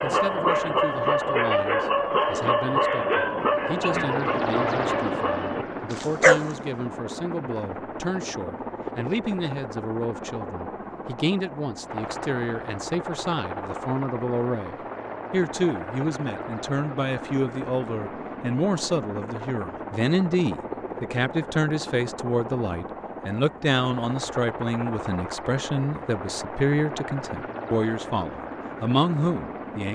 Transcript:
Instead of rushing through the hostile lines, as had been expected, he just entered the dangerous defile, and before time was given for a single blow, turned short, and leaping the heads of a row of children, he gained at once the exterior and safer side of the formidable array. Here, too, he was met and turned by a few of the older and more subtle of the Huron. Then, indeed, the captive turned his face toward the light and looked down on the stripling with an expression that was superior to contempt. Warriors followed, among whom